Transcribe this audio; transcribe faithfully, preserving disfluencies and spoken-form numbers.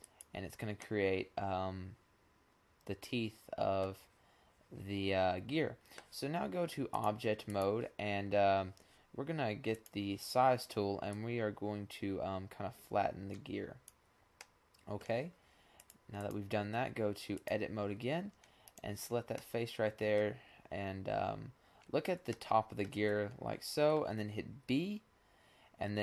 and it's going to create um, the teeth of the uh, gear. So now go to object mode, and um, we're going to get the size tool, and we are going to um, kind of flatten the gear. Okay, now that we've done that, go to edit mode again and select that face right there, and um, look at the top of the gear like so, and then hit B, and then